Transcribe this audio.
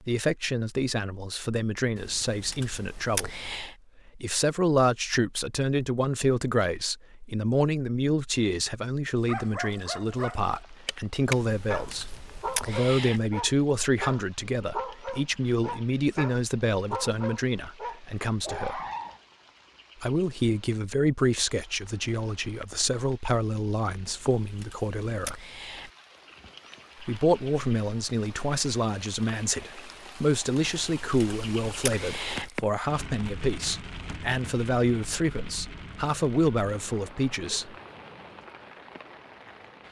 The affection of these animals for their madrinas saves infinite trouble. If several large troops are turned into one field to graze, in the morning the muleteers have only to lead the madrinas a little apart and tinkle their bells. Although there may be 200 or 300 together, each mule immediately knows the bell of its own madrina and comes to her. I will here give a very brief sketch of the geology of the several parallel lines forming the Cordillera. We bought watermelons nearly twice as large as a man's head, most deliciously cool and well flavoured, for a halfpenny apiece, and for the value of 3d, half a wheelbarrow full of peaches.